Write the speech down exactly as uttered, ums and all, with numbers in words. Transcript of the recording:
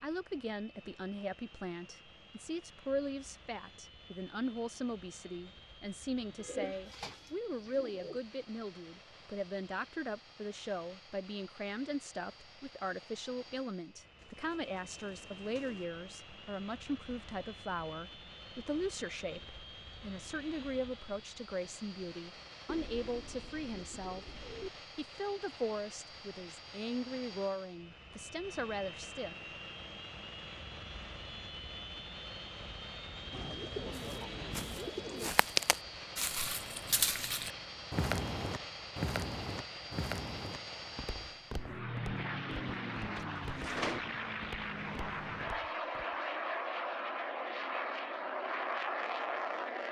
I look again at the unhappy plant and see its poor leaves fat with an unwholesome obesity and seeming to say, we were really a good bit mildewed, but have been doctored up for the show by being crammed and stuffed with artificial ailment. The comet asters of later years are a much improved type of flower with a looser shape and a certain degree of approach to grace and beauty. Unable to free himself, he filled the forest with his angry roaring. The stems are rather stiff.